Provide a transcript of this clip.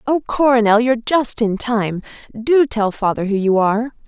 Oh, Coronel, you're just in time. Do tell Father who you are.